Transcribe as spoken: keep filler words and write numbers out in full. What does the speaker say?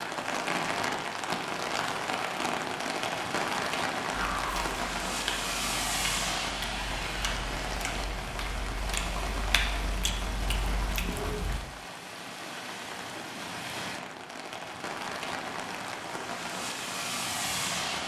(no speech)